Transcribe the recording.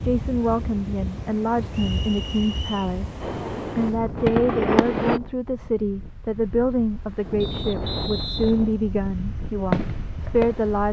Jason welcomed him and lodged him in the king's palace. And that day the word went through the city that the building of the great ship would soon be begun. He spared the lives